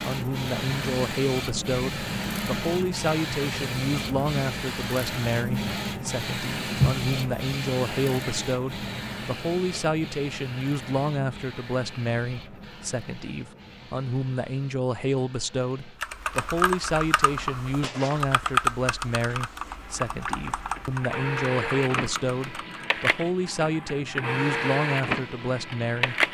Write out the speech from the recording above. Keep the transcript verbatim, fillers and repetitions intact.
on whom the angel hail bestowed, the holy salutation used long after the Blessed Mary, second, on whom the angel hail bestowed, the holy salutation used long after the Blessed Mary, second Eve, on whom the angel hail bestowed, the holy salutation used long after the Blessed Mary, second Eve, whom the angel hail bestowed, the holy salutation used long after the Blessed Mary,